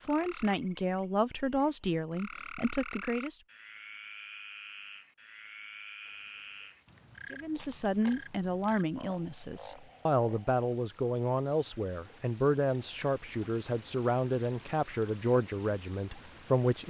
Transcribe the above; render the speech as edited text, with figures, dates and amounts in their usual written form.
Florence Nightingale loved her dolls dearly and took the greatest given to sudden and alarming illnesses. While the battle was going on elsewhere, and Berdan's sharpshooters had surrounded and captured a Georgia regiment from which